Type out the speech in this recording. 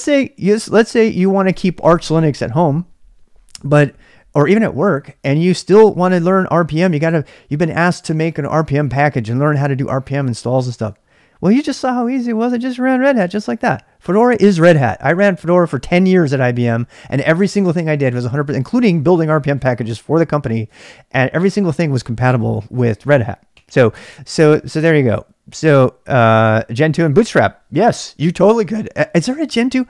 let's say you want to keep Arch Linux at home, or even at work, and you still want to learn RPM. You've been asked to make an RPM package and learn how to do RPM installs and stuff. Well, you just saw how easy it was. I just ran Red Hat just like that. Fedora is Red Hat. I ran Fedora for 10 years at IBM, and every single thing I did was 100%, including building RPM packages for the company, and every single thing was compatible with Red Hat. So there you go. So Gentoo and Bootstrap, yes, you totally could. Is there a Gentoo?